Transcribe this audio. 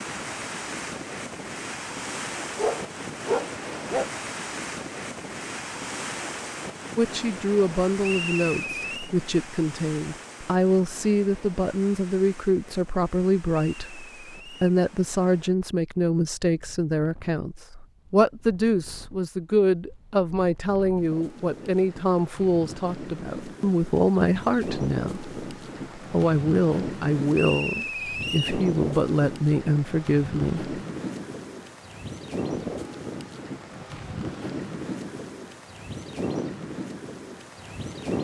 Witchy drew a bundle of notes, which it contained. I will see that the buttons of the recruits are properly bright, and that the sergeants make no mistakes in their accounts. What the deuce was the good of my telling you what any tomfools talked about? With all my heart now. Oh, I will, if he will but let me and forgive me.